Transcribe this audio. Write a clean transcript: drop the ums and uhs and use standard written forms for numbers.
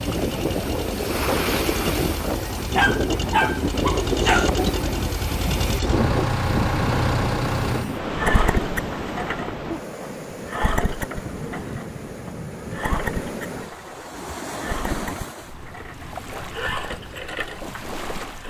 (no speech)